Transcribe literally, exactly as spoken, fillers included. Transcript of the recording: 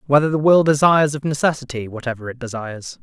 whether the will desires of necessity whatever it desires.